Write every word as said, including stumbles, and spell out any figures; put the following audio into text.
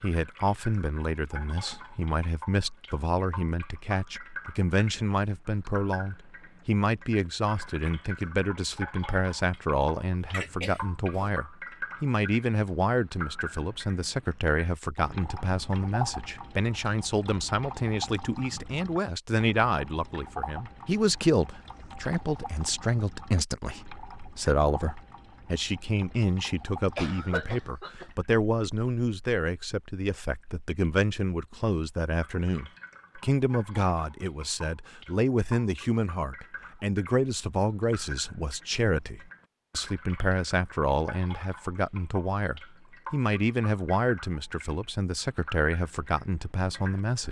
He had often been later than this. He might have missed the volor he meant to catch. The convention might have been prolonged. He might be exhausted and think it better to sleep in Paris after all, and have forgotten to wire. He might even have wired to Mister Phillips, and the secretary have forgotten to pass on the message. Benenschein sold them simultaneously to East and West. Then he died, luckily for him. He was killed, trampled and strangled instantly, said Oliver. As she came in, she took up the evening paper, but there was no news there except to the effect that the convention would close that afternoon. Kingdom of God, it was said, lay within the human heart, and the greatest of all graces was charity. Sleep in Paris after all, and have forgotten to wire. He might even have wired to Mister Phillips, and the secretary have forgotten to pass on the message.